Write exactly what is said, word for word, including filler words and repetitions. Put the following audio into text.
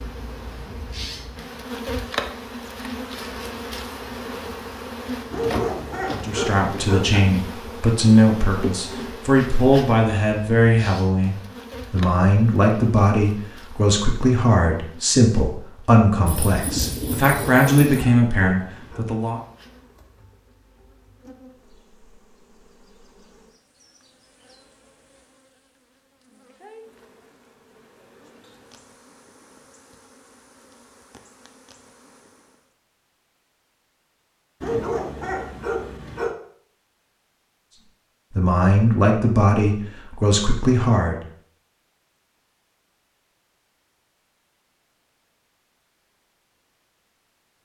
Strapped to the chain, but to no purpose, for he pulled by the head very heavily. The mind, like the body, grows quickly hard, simple, uncomplex. The fact gradually became apparent that the law The mind, like the body, grows quickly hard.